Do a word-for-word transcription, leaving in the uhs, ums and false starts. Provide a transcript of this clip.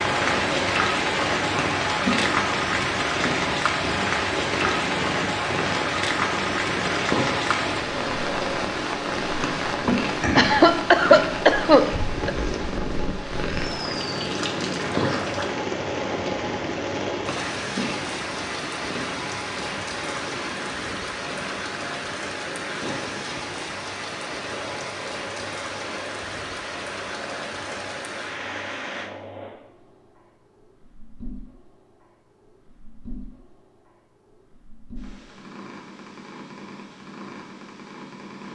(no speech)